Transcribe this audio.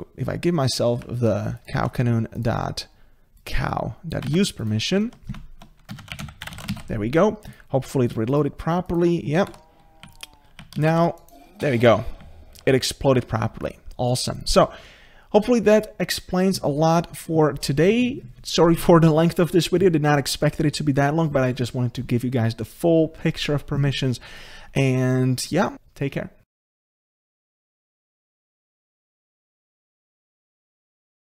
if I give myself the cowcanoon.cow.use permission, there we go. Hopefully it reloaded properly. Yep. Now, there we go. It exploded properly. Awesome. So hopefully that explains a lot for today. Sorry for the length of this video. Did not expect it to be that long, but I just wanted to give you guys the full picture of permissions. And yeah, take care.